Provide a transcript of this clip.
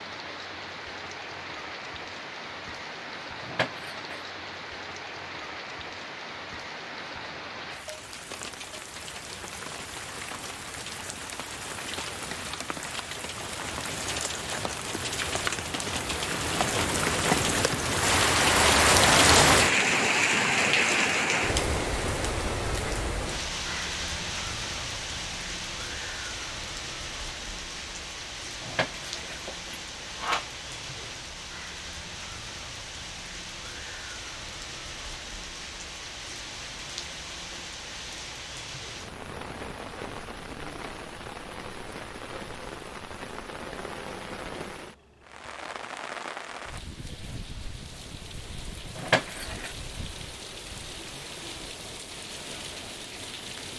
(no speech)